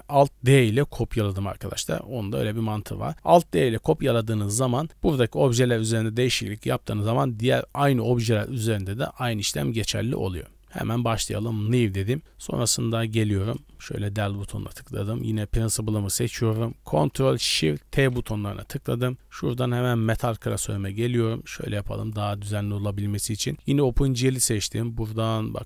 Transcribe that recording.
Alt D ile kopyaladım arkadaşlar. Onda öyle bir mantığı var. Alt D ile kopyaladığınız zaman buradaki objeler üzerinde değişiklik yaptığınız zaman diğer aynı objeler üzerinde de aynı işlem geçerli oluyor. Hemen başlayalım. New dedim. Sonrasında geliyorum. Şöyle del butonuna tıkladım. Yine principle'ımı seçiyorum. Ctrl Shift T butonlarına tıkladım. Şuradan hemen metal klasörüme geliyorum. Şöyle yapalım daha düzenli olabilmesi için. Yine OpenGL'i seçtim. Buradan bak